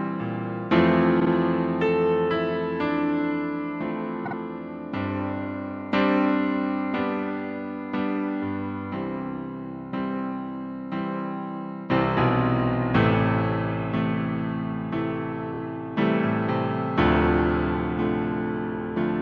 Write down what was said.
(no speech)